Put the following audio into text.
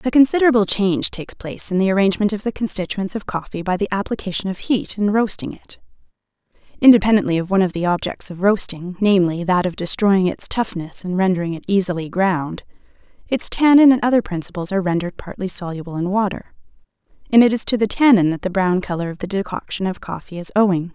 A considerable change takes place in the arrangement of the constituents of coffee by the application of heat in roasting it. Independently of one of the objects of roasting, namely that of destroying its toughness and rendering it easily ground, its tannin and other principles are rendered partly soluble in water, and it is to the tannin that the brown color of the decoction of coffee is owing.